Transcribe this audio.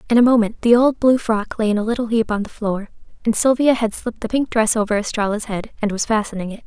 In a moment, the old blue frock lay in a little heap on the floor, and Sylvia had slipped the pink dress over Estralla's head and was fastening it.